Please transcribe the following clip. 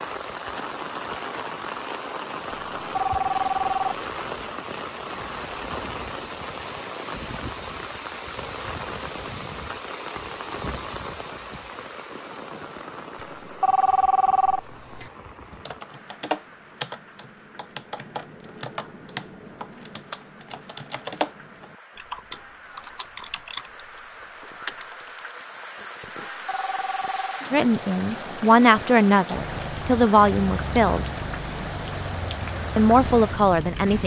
Written in, one after another, till the volume was filled, and more full of color than anything